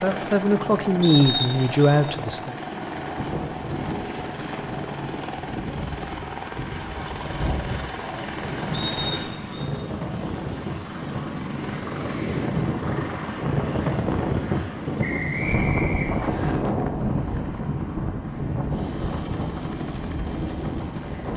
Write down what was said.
About 7 o'clock in the evening we drew out of the stable.